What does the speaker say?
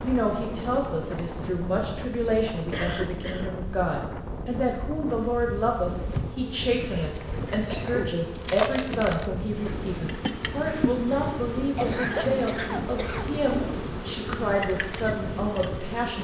You know, he tells us it is through much tribulation we enter the kingdom of God, and that whom the Lord loveth, he chasteneth, and scourgeth every son whom he receiveth. Heart will not believe of the tale of him, she cried with sudden, almost passionate